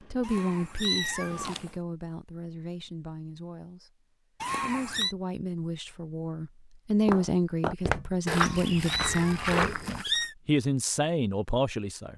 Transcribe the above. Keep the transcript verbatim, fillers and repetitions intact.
Toby wanted peace so as he could go about the reservation buying his oils. But most of the white men wished for war, and they was angry because the president wouldn't give the sign for it. He is insane, or partially so.